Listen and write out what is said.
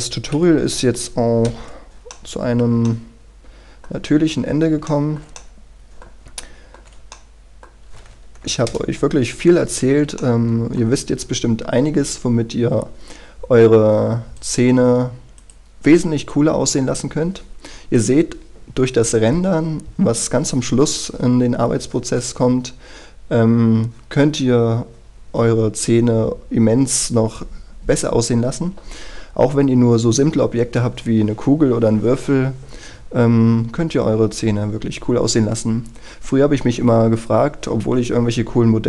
Das Tutorial ist jetzt auch zu einem natürlichen Ende gekommen. Ich habe euch wirklich viel erzählt. Ihr wisst jetzt bestimmt einiges, womit ihr eure Szene wesentlich cooler aussehen lassen könnt. Ihr seht durch das Rendern, was ganz am Schluss in den Arbeitsprozess kommt, könnt ihr eure Szene immens noch besser aussehen lassen. Auch wenn ihr nur so simple Objekte habt wie eine Kugel oder ein Würfel, könnt ihr eure Szene wirklich cool aussehen lassen. Früher habe ich mich immer gefragt, obwohl ich irgendwelche coolen Modelle